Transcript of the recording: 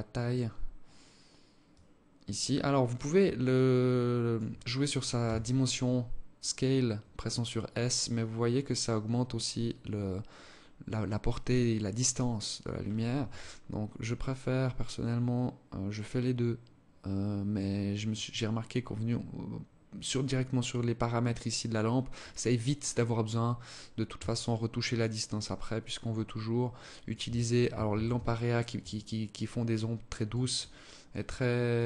taille. Ici. Alors vous pouvez jouer sur sa dimension scale, pressant sur S, mais vous voyez que ça augmente aussi la portée et la distance de la lumière. Donc je préfère personnellement, je fais les deux, mais j'ai remarqué qu'en venant directement sur les paramètres ici de la lampe, ça évite d'avoir besoin de toute façon retoucher la distance après, puisqu'on veut toujours utiliser alors les lampes Area qui font des ombres très douces et très